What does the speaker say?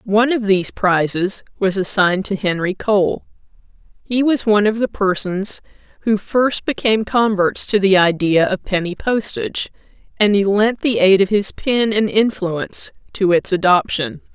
One of these prizes was assigned to Henry Cole. He was one of the persons who first became converts to the idea of penny postage, and he lent the aid of his pen and influence to its adoption.